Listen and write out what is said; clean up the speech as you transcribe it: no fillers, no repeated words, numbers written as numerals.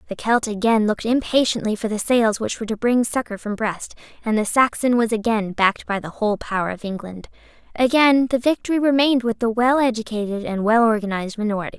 The Celt again looked impatiently for the sails which were to bring succor from Brest, and the Saxon was again backed by the whole power of England. Again, the victory remained with the well-educated and well-organized minority.